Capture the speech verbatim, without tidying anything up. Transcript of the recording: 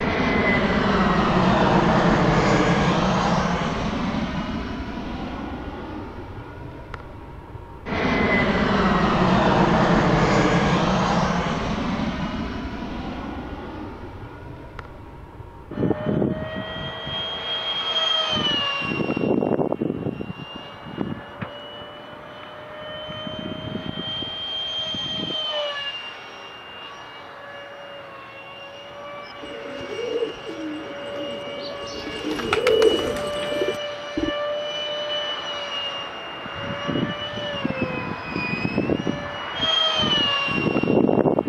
(no speech)